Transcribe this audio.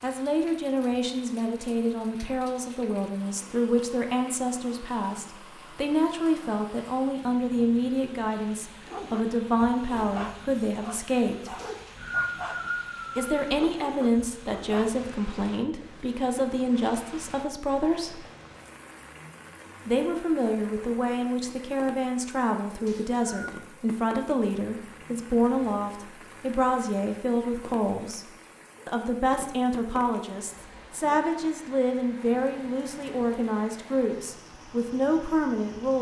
As later generations meditated on the perils of the wilderness through which their ancestors passed, they naturally felt that only under the immediate guidance of a divine power could they have escaped. Is there any evidence that Joseph complained because of the injustice of his brothers? They were familiar with the way in which the caravans traveled through the desert. In front of the leader is borne aloft a brazier filled with coals. Of the best anthropologists, savages live in very loosely organized groups, with no permanent rule.